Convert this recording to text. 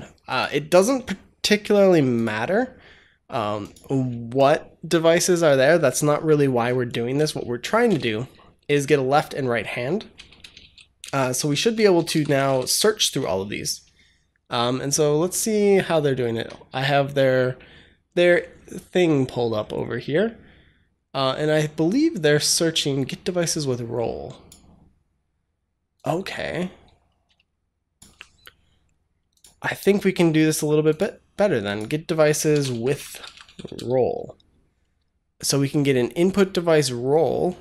It doesn't particularly matter what devices are there. That's not really why we're doing this. What we're trying to do is get a left and right hand. So we should be able to now search through all of these. And so let's see how they're doing it. I have their thing pulled up over here. And I believe they're searching get devices with role. Okay. I think we can do this a little bit better then. Get devices with role. So we can get an input device role